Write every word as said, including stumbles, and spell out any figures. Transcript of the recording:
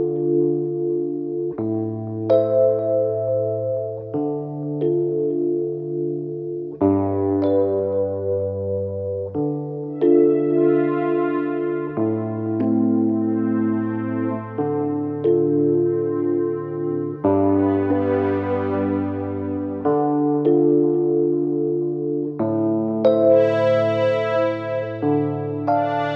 (no speech)